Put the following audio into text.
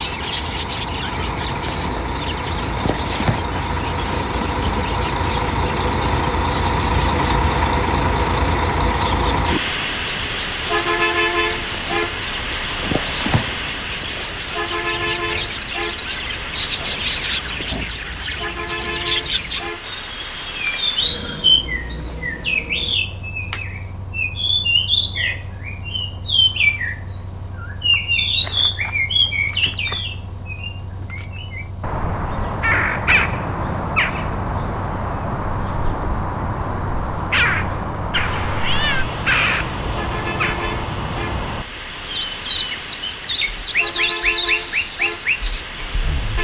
(no speech)